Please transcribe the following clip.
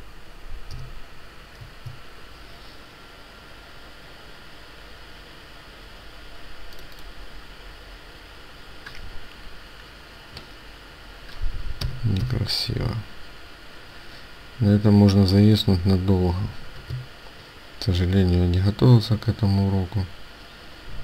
Некрасиво. На этом можно зависнуть надолго. К сожалению, я не готовился к этому уроку.